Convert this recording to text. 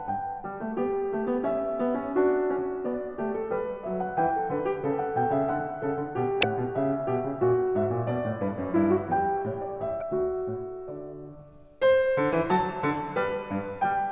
(no speech)